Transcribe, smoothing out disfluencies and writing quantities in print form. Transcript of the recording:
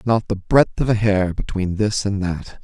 not the breadth of a hair between this and that.